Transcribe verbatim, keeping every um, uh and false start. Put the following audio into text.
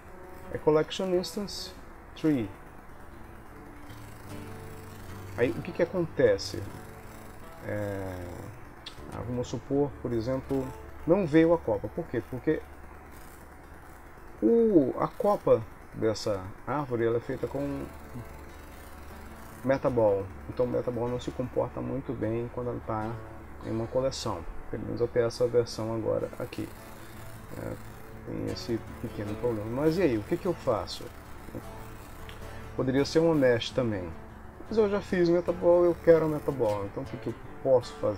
a collection instance tree. Aí o que que acontece? É, vamos supor, por exemplo, não veio a copa. Por quê? Porque o, a copa dessa árvore ela é feita com metaball. Então o metaball não se comporta muito bem quando ela está em uma coleção. Pelo menos até essa versão agora aqui. É, tem esse pequeno problema. Mas e aí, o que que eu faço? Poderia ser uma mesh também. Mas eu já fiz metaball, eu quero metaball. Então o que que eu posso fazer?